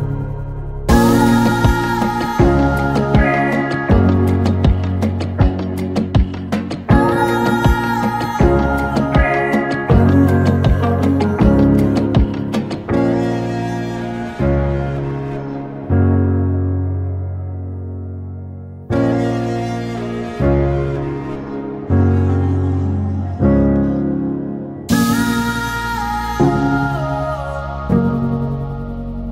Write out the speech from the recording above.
(no speech)